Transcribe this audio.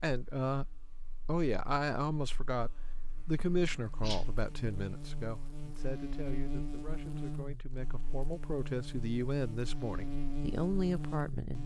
And, oh yeah, I almost forgot. The commissioner called about 10 minutes ago and said to tell you that the Russians are going to make a formal protest to the UN this morning. The only apartment in